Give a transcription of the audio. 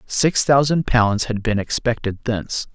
6,000 pounds had been expected thence.